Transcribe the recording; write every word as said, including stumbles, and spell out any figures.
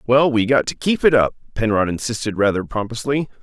Well, we got to keep it up, Penrod insisted rather pompously.